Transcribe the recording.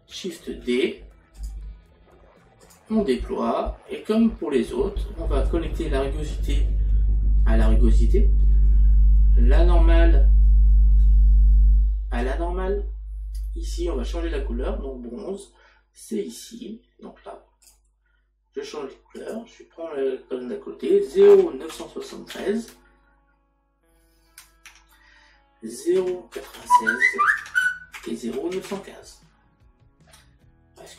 Shift D, on déploie, et comme pour les autres, on va connecter la rugosité à la rugosité, la normale à la normale. Ici, on va changer la couleur, donc bronze, c'est ici, donc là, je change les couleurs, je prends la colonne d'à côté, 0,973, 0,96 et 0,915.